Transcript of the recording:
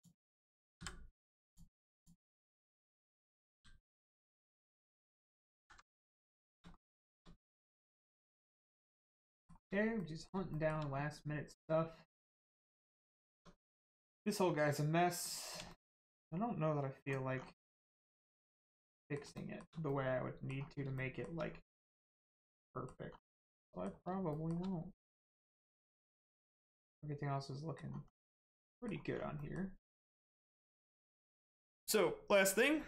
Okay, just hunting down last minute stuff. This whole guy's a mess. I don't know that I feel like fixing it the way I would need to make it like perfect. So I probably won't. Everything else is looking pretty good on here. So last thing,